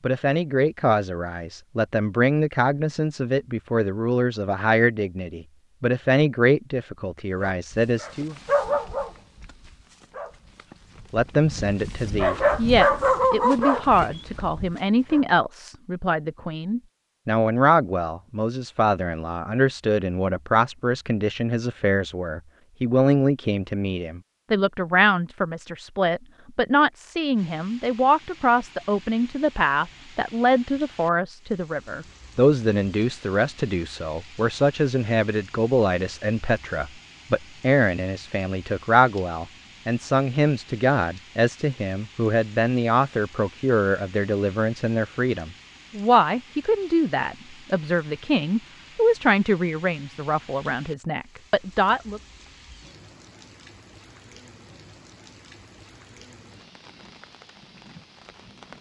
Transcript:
But if any great cause arise, let them bring the cognizance of it before the rulers of a higher dignity. But if any great difficulty arise that is too, let them send it to thee. Yes, it would be hard to call him anything else, replied the queen. Now when Raguel, Moses' father-in-law, understood in what a prosperous condition his affairs were, he willingly came to meet him. They looked around for Mr. Split, but not seeing him, they walked across the opening to the path that led through the forest to the river. Those that induced the rest to do so were such as inhabited Gobolitis and Petra. But Aaron and his family took Raguel, and sung hymns to God, as to him who had been the author-procurer of their deliverance and their freedom. Why, he couldn't do that, observed the king, who was trying to rearrange the ruffle around his neck. But Dot looked...